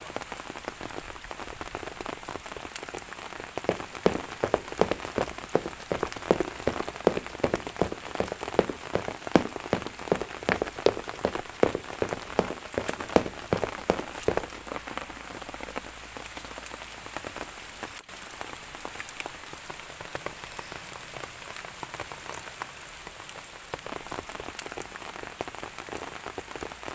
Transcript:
(no speech)